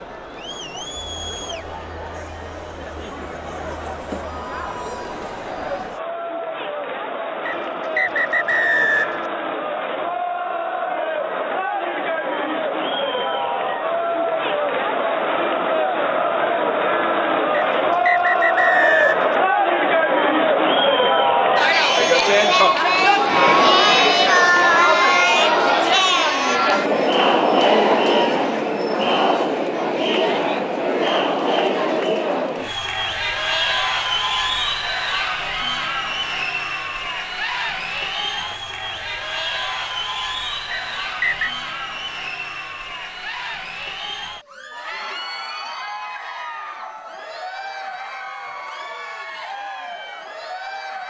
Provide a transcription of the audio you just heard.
(no speech)